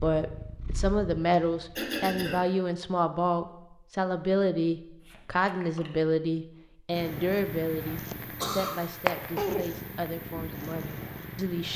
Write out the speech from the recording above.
but some of the metals having value in small bulk, salability, cognizability, and durability step by step displace other forms of money.